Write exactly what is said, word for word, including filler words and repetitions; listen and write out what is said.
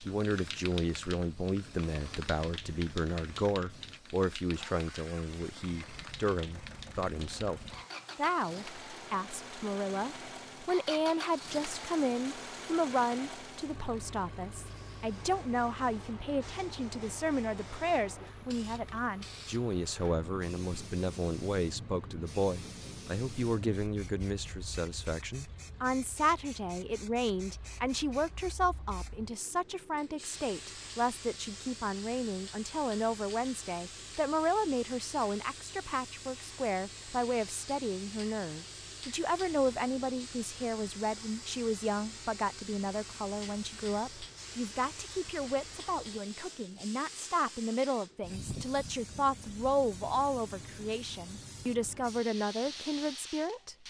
He wondered if Julius really believed the man at the Bower to be Bernard Gore, or if he was trying to learn what he, Durham, thought himself. Thou? Asked Marilla, when Anne had just come in from a run to the post office. I don't know how you can pay attention to the sermon or the prayers when you have it on. Julius, however, in a most benevolent way, spoke to the boy. I hope you are giving your good mistress satisfaction. On Saturday, it rained, and she worked herself up into such a frantic state, lest it should keep on raining until and over Wednesday, that Marilla made her sew an extra patchwork square by way of steadying her nerves. Did you ever know of anybody whose hair was red when she was young, but got to be another color when she grew up? You've got to keep your wits about you in cooking and not stop in the middle of things to let your thoughts rove all over creation. You discovered another kindred spirit?